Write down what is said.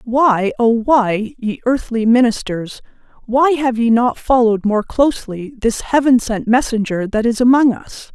Why, O why, ye earthly ministers, why have ye not followed more closely this heaven-sent messenger that is among us?